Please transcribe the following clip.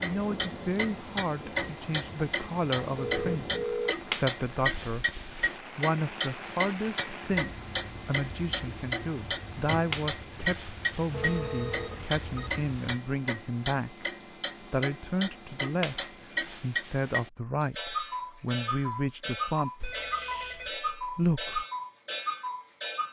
It is very hard to change the color of a prince," said the doctor. "One of the hardest things a magician can do." Dai was kept so busy catching him and bringing him back, that I turned to the left instead of the right when we reached the swamp. "Sh! Look!"